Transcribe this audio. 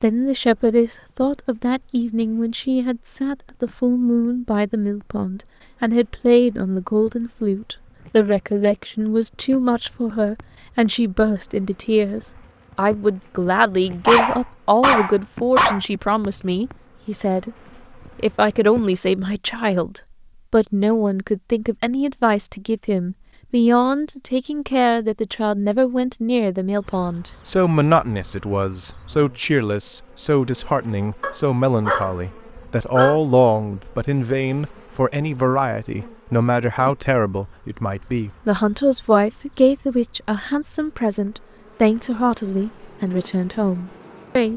Then the shepherdess thought of that evening when she had sat at the full moon by the mill pond, and had played on the golden flute. The recollection was too much for her, and she burst into tears. "I would gladly give up all the good fortune she promised me," he said, "if I could only save my child." But no one could think of any advice to give him, beyond taking care that the child never went near the mill pond. So monotonous it was, so cheerless, so disheartening, so melancholy, that all longed, but in vain, for any variety, no matter how terrible it might be. The hunter's wife gave the witch a handsome present, thanked her heartily, and returned home.